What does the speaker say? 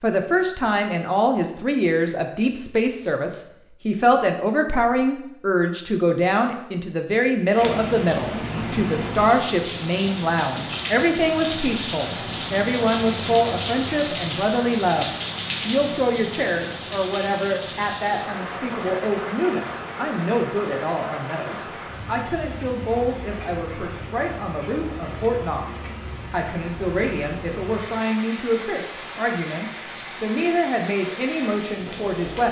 For the first time in all his 3 years of deep space service, he felt an overpowering urge to go down into the very middle of the middle, to the starship's main lounge. Everything was peaceful. Everyone was full of friendship and brotherly love. You'll throw your chairs or whatever at that unspeakable oak Newman. I'm no good at all on metals. I couldn't feel gold if I were perched right on the roof of Fort Knox. I couldn't feel radium if it were frying me to a crisp. Arguments, but neither had made any motion toward his weapon.